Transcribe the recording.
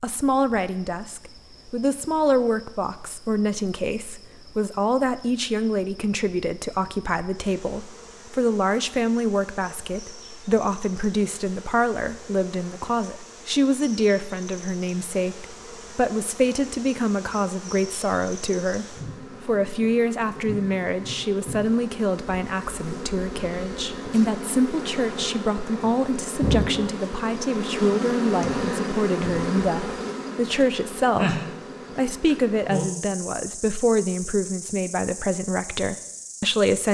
A small writing desk, with a smaller workbox or knitting case, was all that each young lady contributed to occupy the table, for the large family work basket, though often produced in the parlor, lived in the closet. She was a dear friend of her namesake, but was fated to become a cause of great sorrow to her, for a few years after the marriage she was suddenly killed by an accident to her carriage. In that simple church she brought them all into subjection to the piety which ruled her in life and supported her in death. The church itself, I speak of it as it then was, before the improvements made by the present rector, especially